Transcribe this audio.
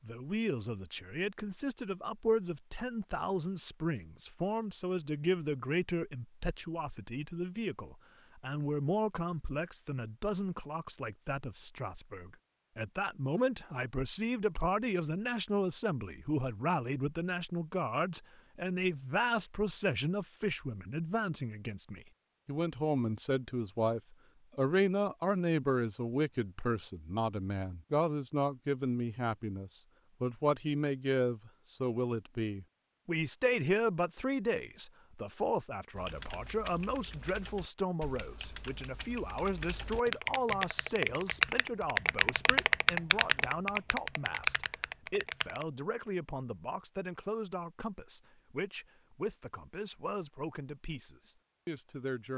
The wheels of the chariot consisted of upwards of 10,000 springs, formed so as to give the greater impetuosity to the vehicle, and were more complex than a dozen clocks like that of Strasburg. At that moment I perceived a party of the National Assembly, who had rallied with the National Guards, and a vast procession of fishwomen advancing against me. He went home and said to his wife, "Arena, our neighbor is a wicked person, not a man. God has not given me happiness, but what he may give, so will it be." We stayed here but 3 days. The 4th after our departure a most dreadful storm arose, which in a few hours destroyed all our sails, splintered our bowsprit, and brought down our topmast. It fell directly upon the box that enclosed our compass, which, with the compass, was broken to pieces. As to their journey,